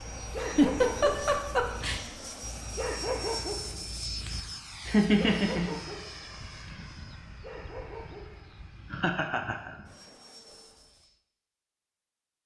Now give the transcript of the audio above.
(no speech)